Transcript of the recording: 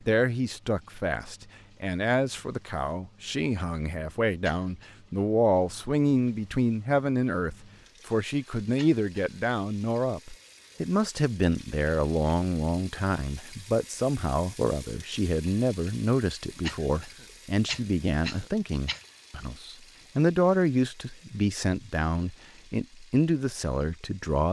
There he stuck fast, and as for the cow, she hung halfway down the wall, swinging between heaven and earth, for she could neither get down nor up. It must have been there a long, long time, but somehow or other she had never noticed it before, and she began a-thinking. And the daughter used to be sent down into the cellar to draw